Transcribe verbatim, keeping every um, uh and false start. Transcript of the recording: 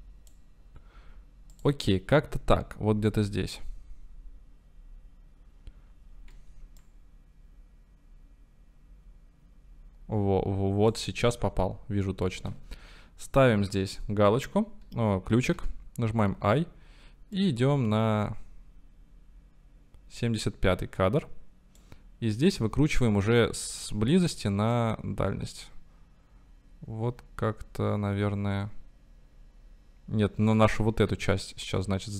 Окей, как-то так. Вот где-то здесь. Во, во, вот сейчас попал. Вижу точно. Ставим здесь галочку, о, ключик. Нажимаем I. И идем на семьдесят пятый кадр. И здесь выкручиваем уже с близости на дальность. Вот как-то, наверное... Нет, на нашу вот эту часть сейчас, значит,